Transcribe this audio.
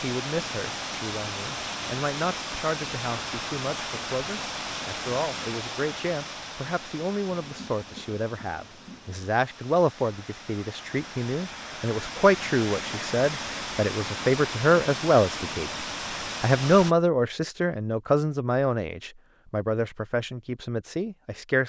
He would miss her, be lonely, and might not charge at the house be too much for Clover? After all, it was a great chance, perhaps the only one of the sort that she would ever have. Mrs. Ashe could well afford to give Katy this treat, he knew, and it was quite true what she said, that it was a favor to her as well as to Katy. "I have no mother or sister, and no cousins of my own age. My brother's profession keeps him at sea. I scarcely